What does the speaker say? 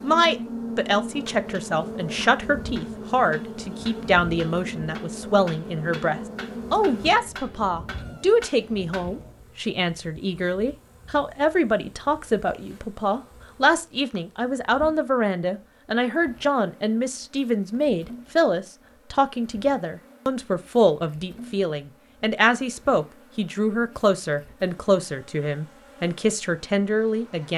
But Elsie checked herself and shut her teeth hard to keep down the emotion that was swelling in her breast. "Oh, yes, Papa. Do take me home," she answered eagerly. "How everybody talks about you, Papa. Last evening I was out on the veranda, and I heard John and Miss Stevens' maid, Phyllis, talking together." His tones were full of deep feeling, and as he spoke, he drew her closer and closer to him, and kissed her tenderly again.